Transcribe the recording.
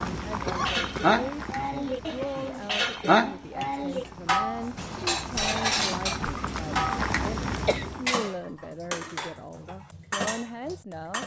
Huh? Huh? The excellence of a man depends largely on his genetics. You learn better as you get older. You're on hands now.